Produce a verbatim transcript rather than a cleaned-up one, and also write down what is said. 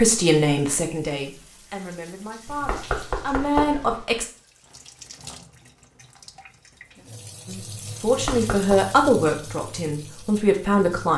Christian name the second day, and remembered my father, a man of ex... Fortunately for her, other work dropped in once we had found a client.